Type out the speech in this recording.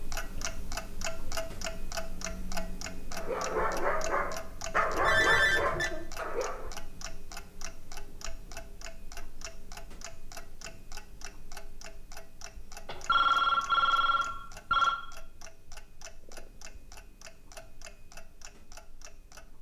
(no speech)